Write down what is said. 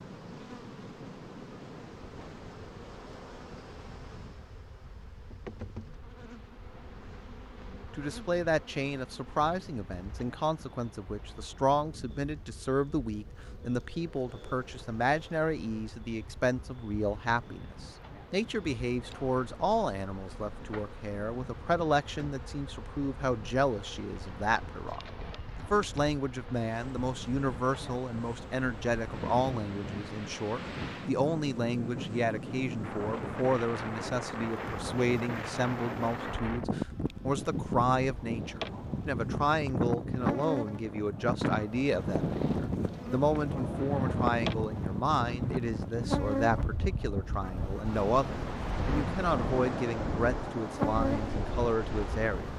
To display that chain of surprising events, in consequence of which the strong submitted to serve the weak, and the people to purchase imaginary ease at the expense of real happiness. Nature behaves towards all animals left to her care with a predilection that seems to prove how jealous she is of that prerogative. The first language of man, the most universal and most energetic of all languages, in short, the only language he had occasion for before there was a necessity of persuading assembled multitudes, was the cry of nature. And a triangle can alone give you a just idea of that nature. The moment you form a triangle in your mind, it is this or that particular triangle and no other, and you cannot avoid giving breadth to its lines and color to its areas.